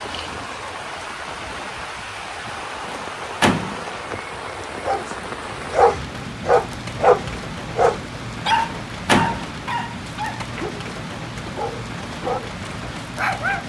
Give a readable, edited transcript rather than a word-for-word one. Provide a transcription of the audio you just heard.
(no speech)